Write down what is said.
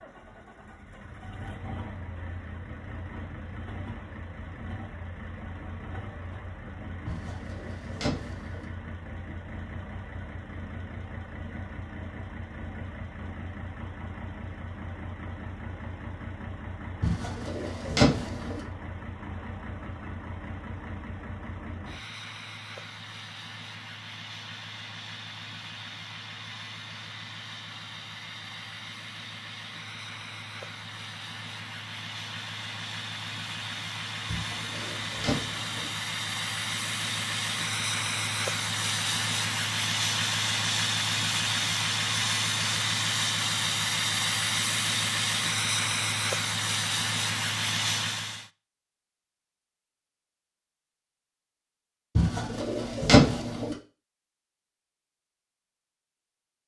(no speech)